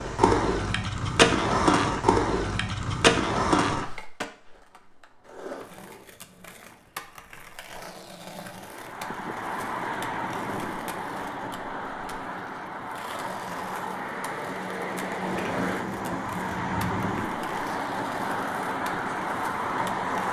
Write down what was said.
(no speech)